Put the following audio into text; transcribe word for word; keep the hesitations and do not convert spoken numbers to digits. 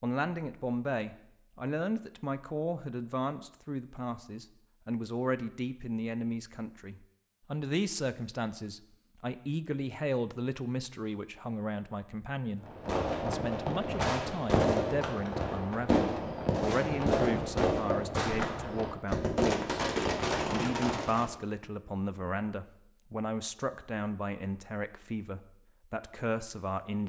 On landing at Bombay, I learned that my corps had advanced through the passes and was already deep in the enemy's country. Under these circumstances, I eagerly hailed the little mystery which hung around my companion, and spent much of my time endeavouring to unravel it, already improved so far as to be able to walk about the walls, and even to bask a little upon the verandah, when I was struck down by enteric fever, that curse of our Indian